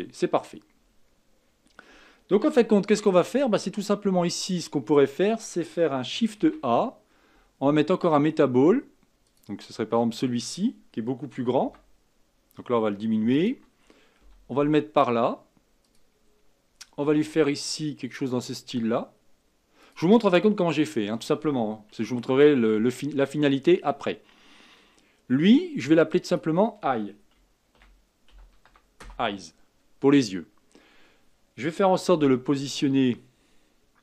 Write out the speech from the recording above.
C'est parfait. Donc en fait, qu'est-ce qu'on va faire? C'est tout simplement ici, ce qu'on pourrait faire, c'est faire un Shift A. On va mettre encore un Metaball. Donc ce serait par exemple celui-ci, qui est beaucoup plus grand. Donc là, on va le diminuer. On va le mettre par là. On va lui faire ici quelque chose dans ce style-là. Je vous montre en fin de compte comment j'ai fait, tout simplement. Je vous montrerai la finalité après. Lui, je vais l'appeler tout simplement Eyes. Pour les yeux. Je vais faire en sorte de le positionner